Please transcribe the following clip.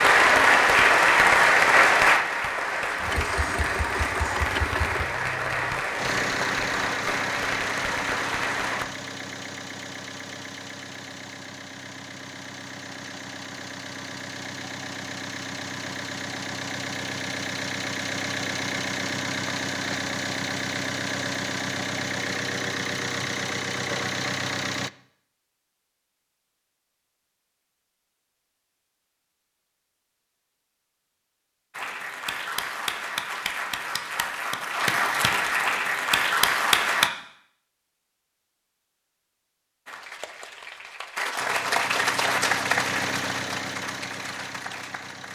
(no speech)